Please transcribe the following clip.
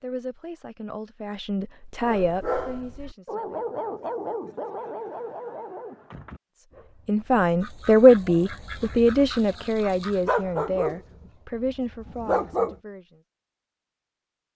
There was a place like an old-fashioned tie-up for musicians. In fine, there would be, with the addition of carry ideas here and there, provision for frogs and diversions.